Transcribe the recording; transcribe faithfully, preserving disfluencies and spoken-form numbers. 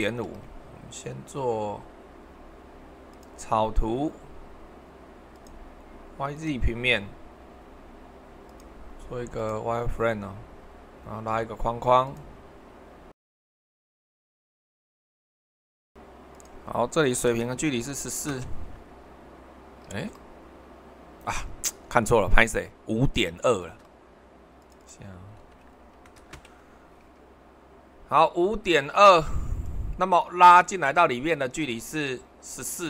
点五，我们先做草图 Y Z 平面，做一个 wireframe 哦，然后拉一个框框。好，这里水平的距离是十四，哎，啊，看错了，拍谁？五点二了。这样，好，五点二。那么拉进来到里面的距离是十四。